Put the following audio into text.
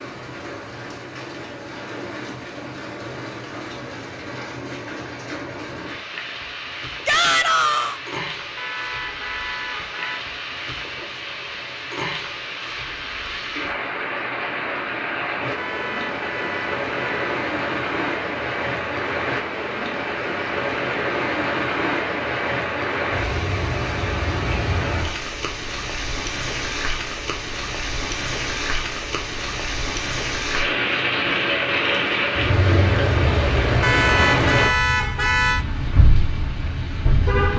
(no speech)